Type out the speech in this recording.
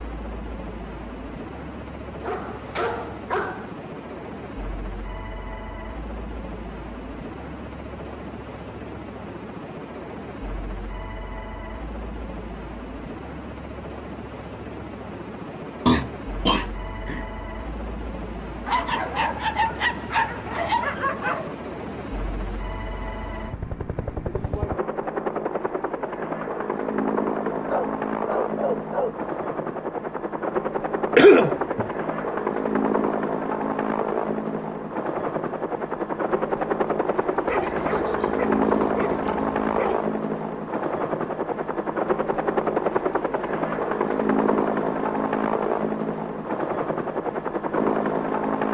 (no speech)